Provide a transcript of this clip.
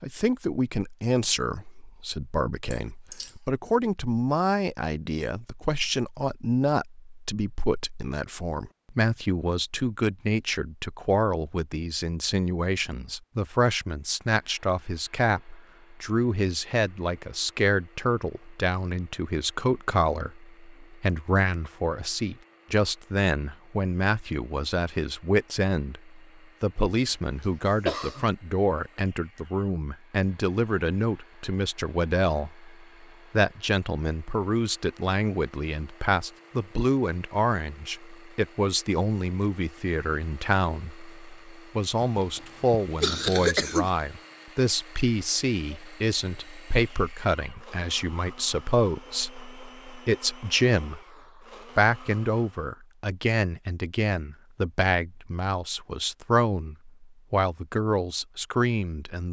"I think that we can answer," said Barbicane, "but according to my idea, the question ought not to be put in that form." Matthew was too good-natured to quarrel with these insinuations. The freshman snatched off his cap, drew his head like a scared turtle down into his coat collar, and ran for a seat. Just then, when Matthew was at his wits' end, the policeman who guarded the front door entered the room and delivered a note to Mr. Waddell. That gentleman perused it languidly and passed the Blue and Orange. It was the only movie theater in town. Was almost full when the boys arrived. "This PC isn't paper cutting, as you might suppose. It's Jim." Back and over, again and again, the bagged mouse was thrown, while the girls screamed and